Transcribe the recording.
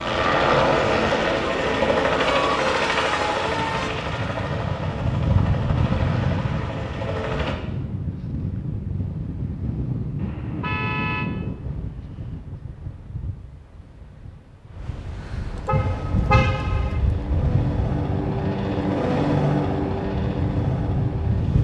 (no speech)